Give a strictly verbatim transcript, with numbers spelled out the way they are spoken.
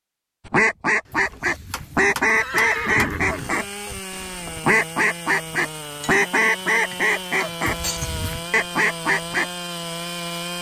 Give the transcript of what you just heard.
(no speech)